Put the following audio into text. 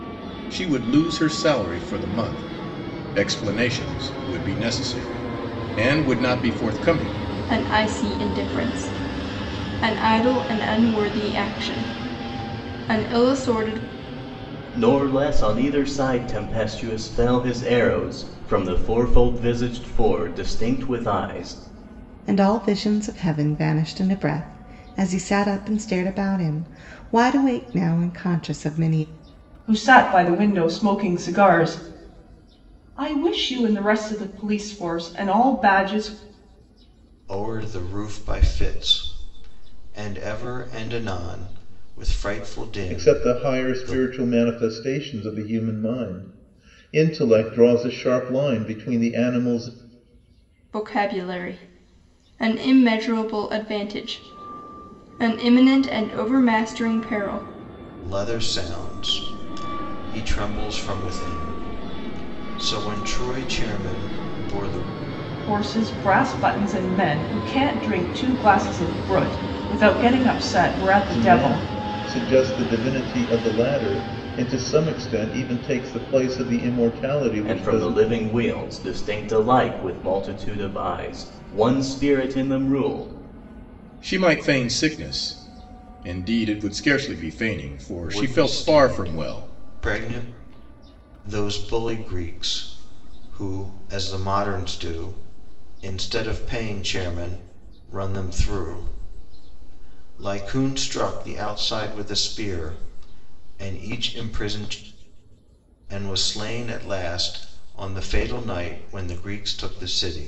She would lose her salary for the month. Explanations would be necessary and would not be forthcoming. And I see indifference, an idle and unworthy action, an ill-assorted. Nor less on either side tempestuous fell his arrows, from the fourfold-visaged four distinct with eyes. And all visions of heaven vanished in a breath, as he sat up and stared about him, wide awake now and conscious of many who sat by the window smoking cigars. I wish you and the rest of the police force and all badges o'er the roof by fits, and ever and anon with frightful din. Except the higher spiritual manifestations of the human mind. Intellect draws a sharp line between the animal's vocabulary, an immeasurable advantage, an imminent and overmastering peril. Leather sounds, he trembles from within. So when Troy chairman bore the horses, brass buttons, and men who can't drink 2 glasses of brut without getting upset, we're at the devil. Suggests the divinity of the latter, and to some extent even takes the place of the immortality which and from the living wheels, distinct alike with multitude of eyes, one spirit in them ruled. She might feign sickness. Indeed, it would scarcely be feigning, for she felt far from well. Pregnant, those bully Greeks, who, as the moderns do, instead of paying chairmen, run them through. Lycoon struck the outside with a spear, and each imprisoned, and was slain at last on the fatal night when the Greeks took the city.